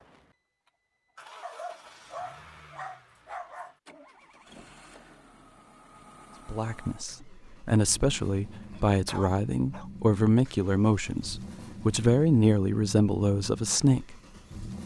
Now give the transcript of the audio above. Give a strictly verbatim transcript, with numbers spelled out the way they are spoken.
Blackness, and especially by its writhing or vermicular motions, which very nearly resemble those of a snake.